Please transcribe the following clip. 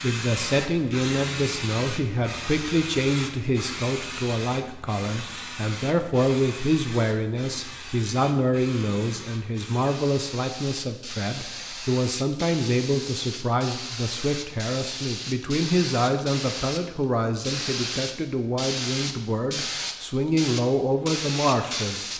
With the setting dim of the snow he had quickly changed his coat to a light color, and therefore with his wariness, his unerring nose, and his marvelous lightness of tread, he was sometimes able to surprise the swift hare asleep. Between his eyes and the pallid horizon he detected a wide winged bird swinging low over the marshes.